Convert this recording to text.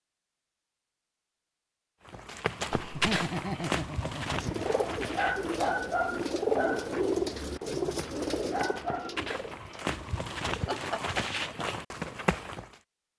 (no speech)